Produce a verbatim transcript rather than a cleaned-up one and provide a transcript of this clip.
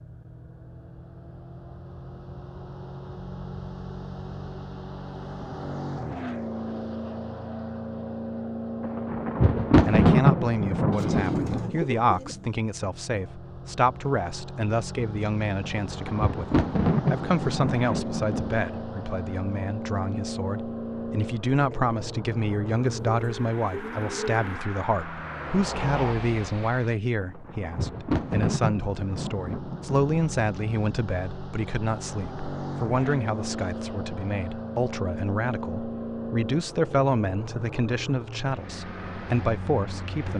And I cannot blame you for what has happened. Here the ox, thinking itself safe, stopped to rest, and thus gave the young man a chance to come up with it. "I've come for something else besides a bed," replied the young man, drawing his sword. "And if you do not promise to give me your youngest daughter as my wife, I will stab you through the heart." "Whose cattle are these, and why are they here?" he asked, and his son told him the story. Slowly and sadly he went to bed, but he could not sleep, for wondering how the scythes were to be made. Ultra and Radical reduced their fellow men to the condition of chattels, and by force keep them